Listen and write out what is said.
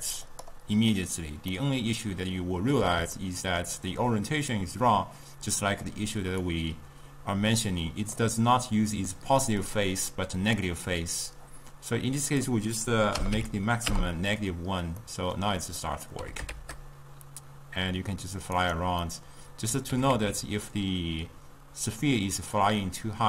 immediately. The only issue that you will realize is that the orientation is wrong, just like the issue that we are mentioning. It does not use its positive face but a negative face. So in this case, we just make the maximum -1. So now it starts work, and you can just fly around. Just to know that if the sphere is flying too high,